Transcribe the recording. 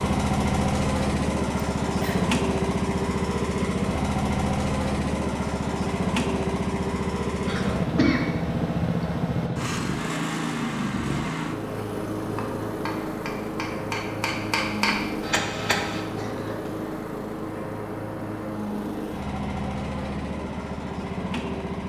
(no speech)